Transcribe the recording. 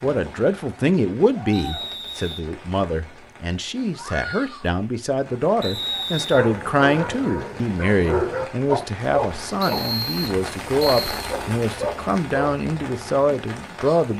"What a dreadful thing it would be," said the mother, and she sat her down beside the daughter and started crying too. He married and was to have a son, and he was to grow up and was to come down into the cellar to draw the